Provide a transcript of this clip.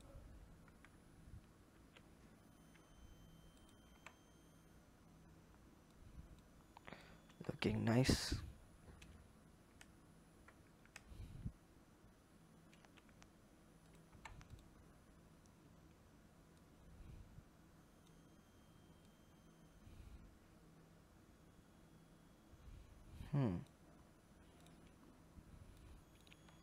Looking nice.